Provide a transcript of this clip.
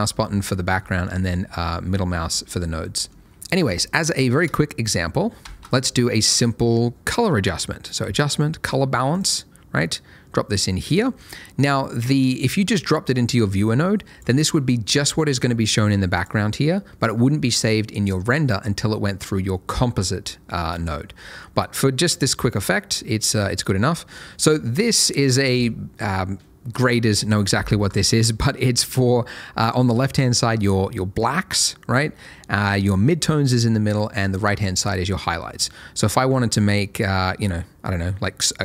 mouse button for the background, and then middle mouse for the nodes. Anyways, as a very quick example, let's do a simple color adjustment. So adjustment, color balance, right? Drop this in here. Now, if you just dropped it into your viewer node, then this would be just what is going to be shown in the background here, but it wouldn't be saved in your render until it went through your composite node. But for just this quick effect, it's good enough. So this is a graders know exactly what this is, but it's for on the left-hand side your blacks, right? Your midtones is in the middle, and the right-hand side is your highlights. So if I wanted to make, you know, I don't know, like